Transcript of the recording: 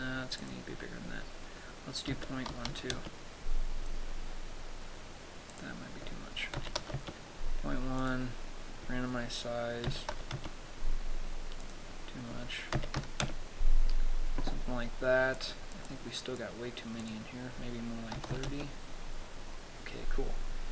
It's going to need to be bigger than that. Let's do 0.12. That might be too much. 0.1, randomize size, too much. Something like that. I think we still got way too many in here, maybe more like 30. Okay, cool.